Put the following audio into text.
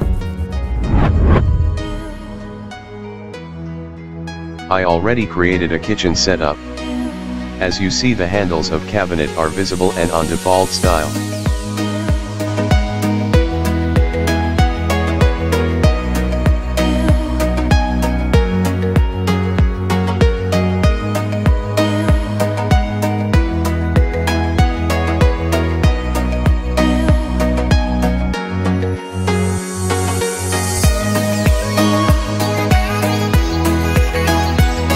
I already created a kitchen setup. As you see, the handles of cabinet are visible and on default style.